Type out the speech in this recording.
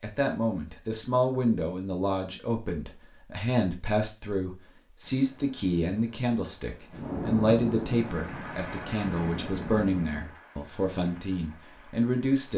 At that moment, the small window in the lodge opened. A hand passed through, seized the key and the candlestick, and lighted the taper at the candle which was burning there for Fantine, and reduced